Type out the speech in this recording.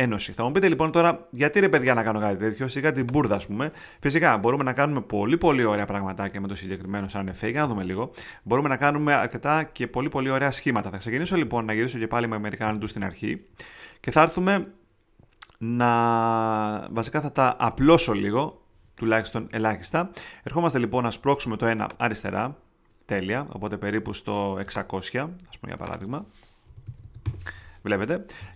ένωση. Θα μου πείτε λοιπόν τώρα, γιατί ρε παιδιά να κάνω κάτι τέτοιο, σιγά την μπουρδα, ας πούμε. Φυσικά μπορούμε να κάνουμε πολύ ωραία πραγματάκια με το συγκεκριμένο σαν εφέ. Για να δούμε λίγο. Μπορούμε να κάνουμε αρκετά και πολύ ωραία σχήματα. Θα ξεκινήσω λοιπόν να γυρίσω και πάλι με American Undo στην αρχή και θα έρθουμε βασικά θα τα απλώσω λίγο, τουλάχιστον ελάχιστα. Ερχόμαστε λοιπόν να σπρώξουμε το ένα αριστερά. Τέλεια, οπότε περίπου στο 600, ας πούμε για παράδειγμα. Βλέπετε.